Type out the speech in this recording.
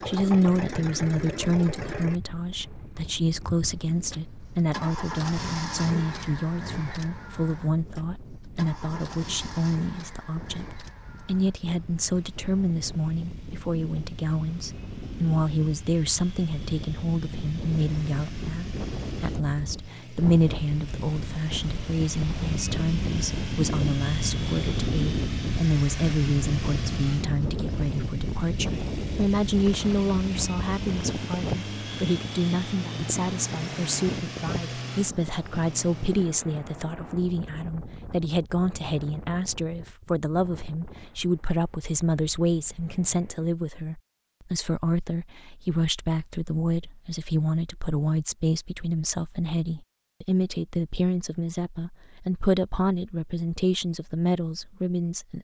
She doesn't know that there is another journey to the Hermitage, that she is close against it, and that Arthur Donovan is only a few yards from her, full of one thought, and a thought of which she only is the object. And yet he had been so determined this morning, before he went to Gowans, and while he was there something had taken hold of him and made him gallop back. At last, the minute hand of the old-fashioned grazing for his timepiece was on the last 7:45, and there was every reason for its being time to get ready for departure. Her imagination no longer saw happiness with Arthur, for he could do nothing that would satisfy or soothe her pride. Lisbeth had cried so piteously at the thought of leaving Adam that he had gone to Hetty and asked her if, for the love of him, she would put up with his mother's ways and consent to live with her. As for Arthur, he rushed back through the wood, as if he wanted to put a wide space between himself and Hetty, to imitate the appearance of Mazeppa, and put upon it representations of the medals, ribbons, and